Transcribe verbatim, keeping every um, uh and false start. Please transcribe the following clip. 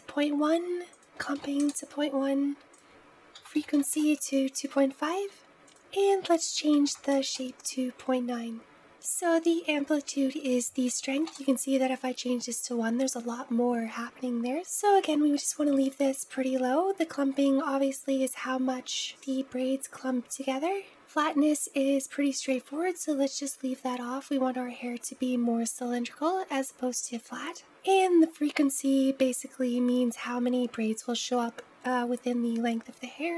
zero point one, comping to zero point one, frequency to two point five, and let's change the shape to zero point nine. So the amplitude is the strength. You can see that if I change this to one, there's a lot more happening there. So again, we just want to leave this pretty low. The clumping obviously is how much the braids clump together. Flatness is pretty straightforward, so let's just leave that off. We want our hair to be more cylindrical as opposed to flat. And the frequency basically means how many braids will show up uh, within the length of the hair.